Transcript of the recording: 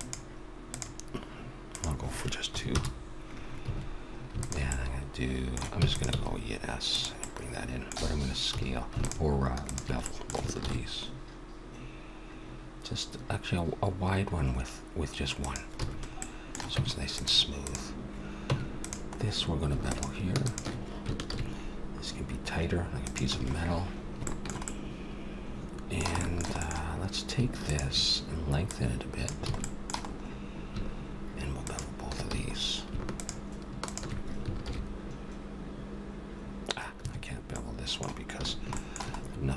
I'll go for just 2. And I'm just gonna go yes and bring that in, but I'm gonna scale or bevel both of these. Just actually a wide one with just 1, so it's nice and smooth. This we're gonna bevel here. This can be tighter, like a piece of metal. And let's take this and lengthen it a bit, and we'll bevel both of these. I can't bevel this one because